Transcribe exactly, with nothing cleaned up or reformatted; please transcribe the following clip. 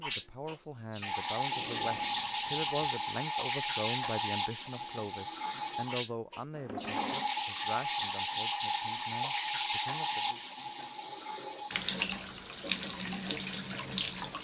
with a powerful hand the balance of the West, till it was at length overthrown by the ambition of Clovis, and although unable to resist his rash and unfortunate kinsman, the king of the